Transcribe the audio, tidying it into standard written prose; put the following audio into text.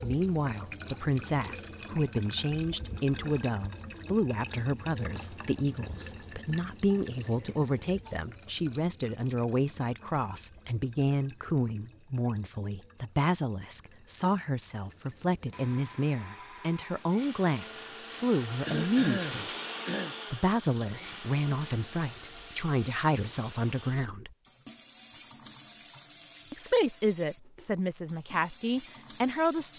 Meanwhile, the princess, who had been changed into a dove, flew after her brothers, the eagles, but not being able to overtake them, she rested under a wayside cross and began cooing mournfully. The basilisk saw herself reflected in this mirror, and her own glance slew her immediately. The basilisk ran off in fright, trying to hide herself underground. "Whose face is it?" said Mrs. McCaskey, and her eldest